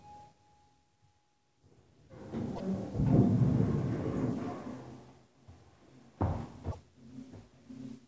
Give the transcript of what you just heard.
(no speech)